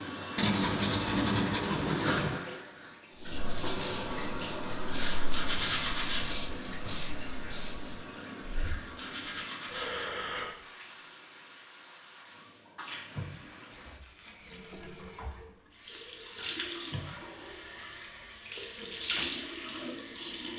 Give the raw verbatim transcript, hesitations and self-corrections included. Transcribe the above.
(no speech)